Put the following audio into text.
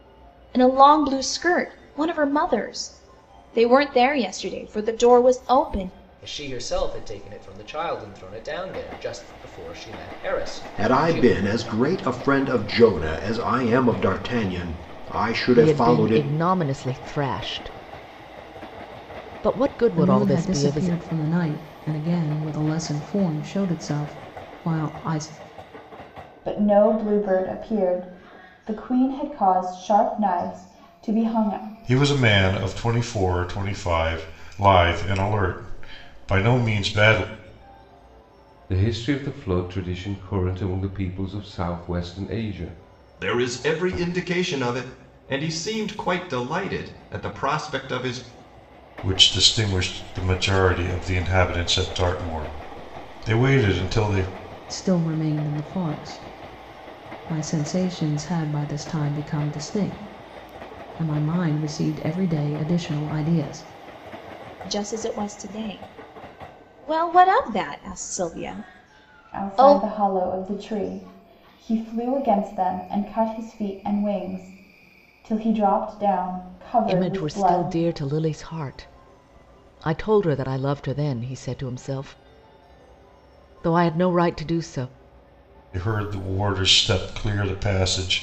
And a long blue skirt, one of her mother's. They weren't there yesterday, for the door was open. She herself had taken it from the child and thrown it down there, just before she met Harris. Had I been as great a friend of Jonah as I am of D'Artagnan, I should have followed it. He had been ignominiously thrashed. But what good would all this be if it disappeared from the night, and again, with a lessened form, showed itself, while But no bluebird appeared. The queen had caused sharp knives to be hung up. He was a man of 24 or 25, lithe and alert, by no means bad. The history of the flood tradition current among the peoples of southwestern Asia. There is every indication of it, and he seemed quite delighted at the prospect of his... which distinguished the majority of the inhabitants at Dartmoor. They waited until they still remained in the forest. My sensations had by this time become distinct, and my mind received every day additional ideas. Just as it was today. Well, what of that? Asked Sylvia. Outside the hollow of the tree, he flew against them and cut his feet and wings, till he dropped down, covered with blood. Image was still dear to Lily's heart. I told her that I loved her then, he said to himself, though I had no right to do so. He heard the warder's step clear the passage.